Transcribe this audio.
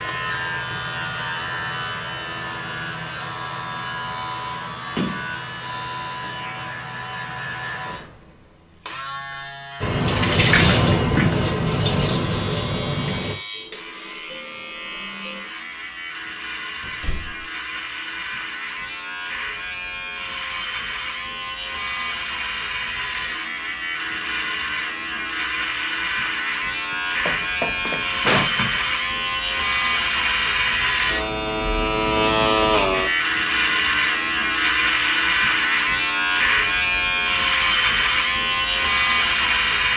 (no speech)